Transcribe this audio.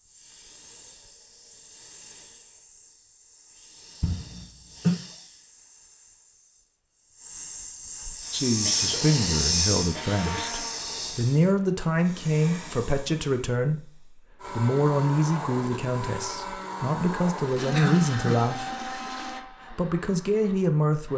seized his finger and held it fast. The nearer the time came for Pétya to return, the more uneasy grew the Countess, not because there was any reason to laugh, but because gaiety and mirth were